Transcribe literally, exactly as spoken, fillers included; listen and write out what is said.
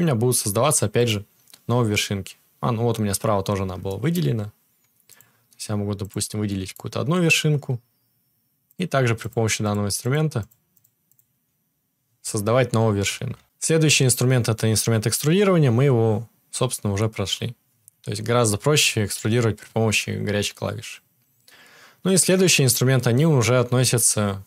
у меня будут создаваться, опять же, новые вершинки. А, ну вот у меня справа тоже она была выделена. То есть я могу, допустим, выделить какую-то одну вершинку. И также при помощи данного инструмента создавать новую вершину. Следующий инструмент – это инструмент экструдирования. Мы его, собственно, уже прошли. То есть гораздо проще экструдировать при помощи горячей клавиши. Ну и следующий инструмент, они уже относятся